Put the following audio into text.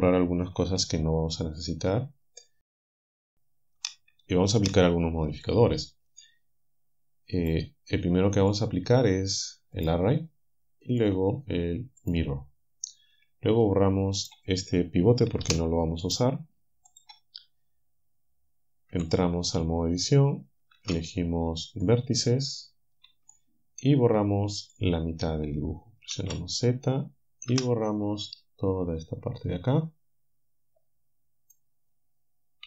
algunas cosas que no vamos a necesitar y vamos a aplicar algunos modificadores. El primero que vamos a aplicar es el array y luego el mirror. Luego borramos este pivote porque no lo vamos a usar. Entramos al modo edición, elegimos vértices y borramos la mitad del dibujo. Presionamos Z y borramos toda esta parte de acá.